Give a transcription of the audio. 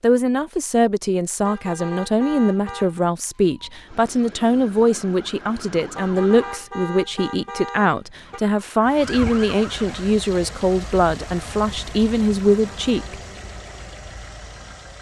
There was enough acerbity and sarcasm not only in the matter of Ralph's speech, but in the tone of voice in which he uttered it and the looks with which he eked it out, to have fired even the ancient usurer's cold blood and flushed even his withered cheek.